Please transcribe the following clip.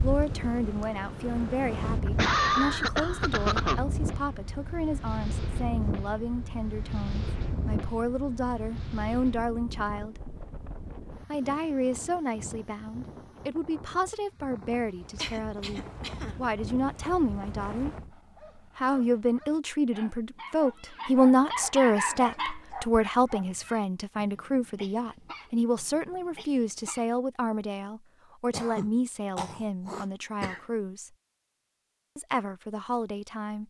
Laura turned and went out feeling very happy, and as she closed the door, Elsie's papa took her in his arms, saying in loving, tender tones, "My poor little daughter, my own darling child. My diary is so nicely bound. It would be positive barbarity to tear out a leaf. Why did you not tell me, my daughter? How you have been ill-treated and provoked. He will not stir a step toward helping his friend to find a crew for the yacht, and he will certainly refuse to sail with Armadale, or to let me sail with him on the trial cruise. As ever for the holiday time,